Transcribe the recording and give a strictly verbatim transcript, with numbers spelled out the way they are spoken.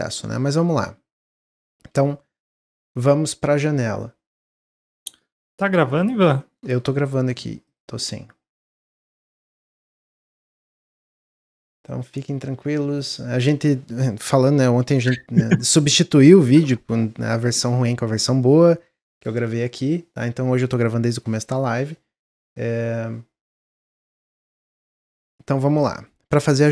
processo, né? Mas vamos lá. Então, vamos para a janela. Tá gravando, Ivan? Eu tô gravando aqui, tô sim. Então fiquem tranquilos. A gente, falando, né, ontem a gente né, substituiu o vídeo com a versão ruim com a versão boa, que eu gravei aqui, tá? Então hoje eu tô gravando desde o começo da live. É... Então vamos lá. Para fazer a